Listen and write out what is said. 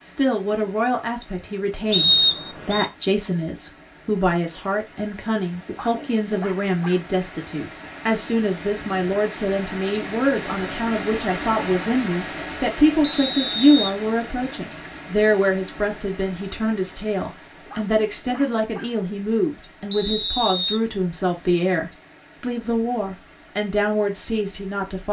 Still, what a royal aspect he retains! That Jason is, who by his heart and cunning the Colchians of the Ram made destitute. As soon as this my lord said unto me words on account of which I thought within me that people such as you are were approaching. There where his breast had been he turned his tail, and that extended like an eel he moved, and with his paws drew to himself the air. Leave the war, and downward ceased he not to